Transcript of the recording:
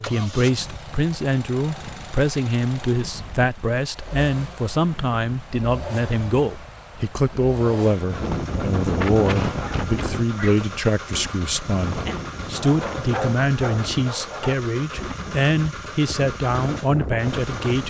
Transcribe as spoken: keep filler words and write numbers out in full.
He embraced Prince Andrew, pressing him to his fat breast, and for some time did not let him go. He clicked over a lever, and with a roar, the big three-bladed tractor screw spun, stood the commander-in-chief's carriage, and he sat down on the bench at the gate